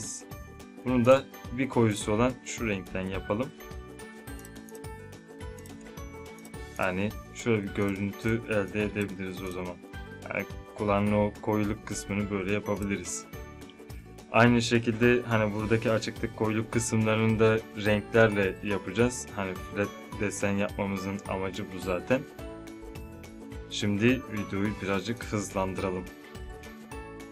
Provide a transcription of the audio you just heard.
Bunu da bir koyusu olan şu renkten yapalım. Yani şöyle bir görüntü elde edebiliriz o zaman. Yani kulağının o koyuluk kısmını böyle yapabiliriz. Aynı şekilde hani buradaki açıklık koyuluk kısımlarını da renklerle yapacağız. Hani flat desen yapmamızın amacı bu zaten. Şimdi videoyu birazcık hızlandıralım.